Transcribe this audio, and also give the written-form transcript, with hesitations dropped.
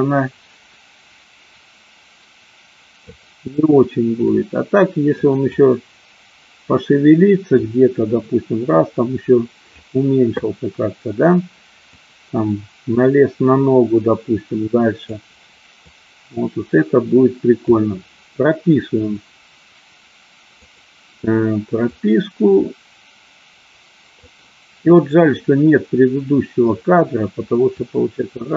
она не очень будет. А так, если он еще пошевелится где-то, допустим, раз там еще уменьшился как-то, да, там налез на ногу, допустим, дальше. Вот это будет прикольно. Прописываем прописку. И вот жаль, что нет предыдущего кадра, потому что получается